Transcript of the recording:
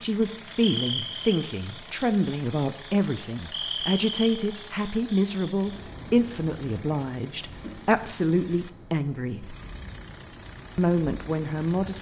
She was feeling, thinking, trembling about everything. Agitated, happy, miserable, infinitely obliged, absolutely angry. A moment when her modesty